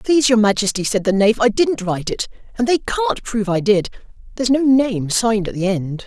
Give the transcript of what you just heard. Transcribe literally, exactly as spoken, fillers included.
"Please, your Majesty," said the knave, "I didn't write it, and they can't prove I did. There's no name signed at the end."